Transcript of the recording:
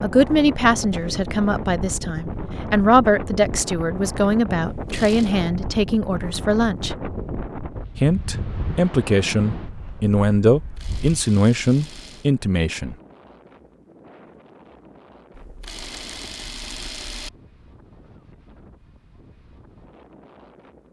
A good many passengers had come up by this time, and Robert, the deck steward, was going about, tray in hand, taking orders for lunch. Hint, implication, innuendo, insinuation, intimation.